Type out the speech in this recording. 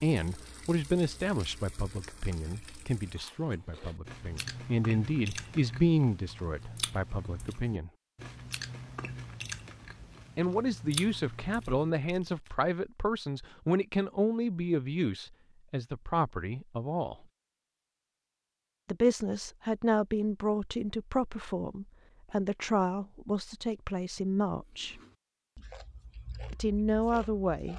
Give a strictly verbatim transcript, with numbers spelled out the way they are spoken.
And what has been established by public opinion can be destroyed by public opinion, and indeed is being destroyed by public opinion. And what is the use of capital in the hands of private persons when it can only be of use as the property of all? The business had now been brought into proper form, and the trial was to take place in March. But in no other way